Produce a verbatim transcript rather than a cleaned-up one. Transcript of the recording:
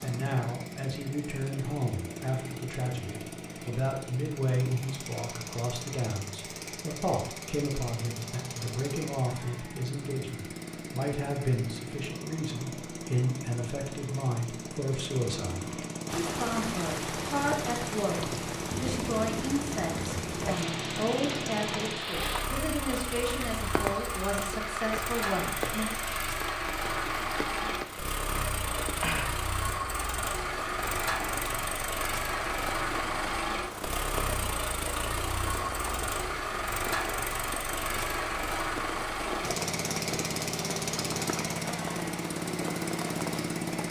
And now, as he returned home after the tragedy, about midway in his walk across the downs, a thought came upon him that the breaking off of his engagement might have been sufficient reason in an affected mind for suicide. He found her hard at work, destroying insects on an old Catholic church. His administration as a whole was a successful one.